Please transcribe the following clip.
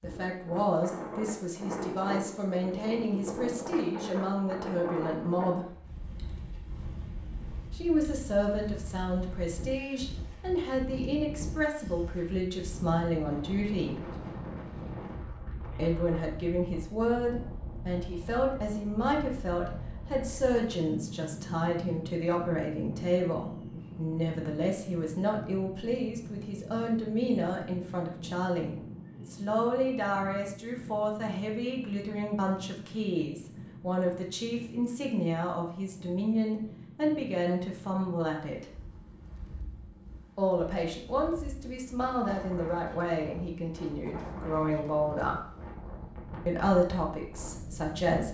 The fact was that this was his device for maintaining his prestige among the turbulent mob. She was a servant of sound prestige, and had the inexpressible privilege of smiling on duty. Edwin had given his word, and he felt as he might have felt had surgeons just tied him to the operating table. Nevertheless, he was not ill pleased with his own demeanour in front of Charlie. Slowly Darius drew forth a heavy glittering bunch of keys, one of the chief insignia of his dominion, and began to fumble at it. "All a patient wants is to be smiled at in the right way," he continued, growing bolder. "Other topics, such as